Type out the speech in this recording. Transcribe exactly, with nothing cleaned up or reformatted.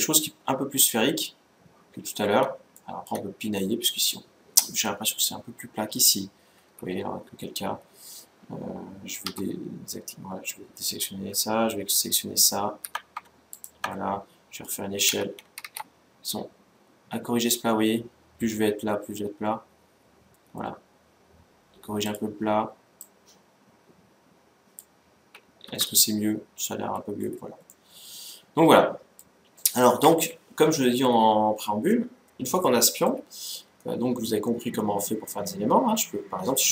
chose qui est un peu plus sphérique que tout à l'heure. Alors après on peut pinailler, parce qu'ici j'ai l'impression que c'est un peu plus plat qu'ici. Vous voyez, alors que quel cas, euh, je vais dé voilà, je vais désélectionner ça, je vais sélectionner ça. Voilà, je vais refaire une échelle. Ils sont à corriger ce plat, vous voyez, plus je vais être plat, plus je vais être plat. Voilà, corriger un peu le plat. Est-ce que c'est mieux? Ça a l'air un peu mieux, voilà. Donc voilà. Alors donc, comme je l'ai dit en préambule, une fois qu'on a ce pion, euh, donc vous avez compris comment on fait pour faire des éléments. Hein, je peux, par exemple, si